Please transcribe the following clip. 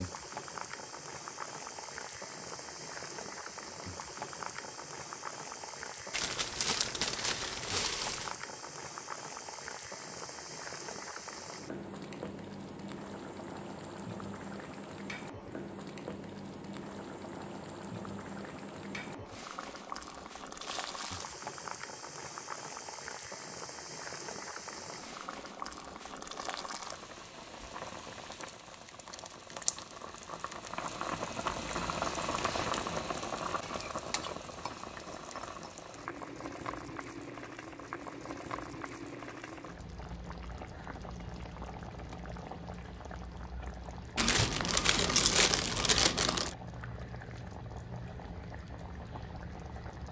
(no speech)